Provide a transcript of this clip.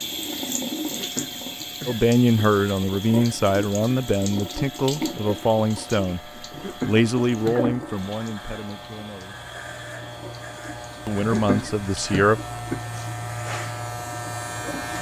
O'Banion heard on the ravine side around the bend the tinkle of a falling stone, lazily rolling from one impediment to another. The winter months of the Sierra